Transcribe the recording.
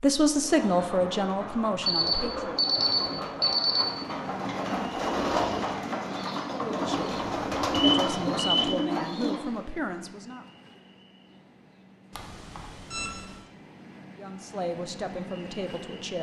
This was the signal for a general commotion on the Patriot. Addressing himself to a man who, from appearance, was not. The young slave was stepping from the table to a chair.